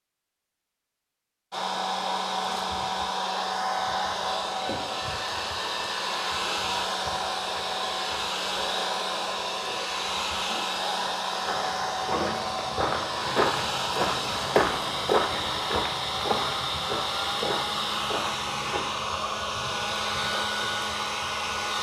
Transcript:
(no speech)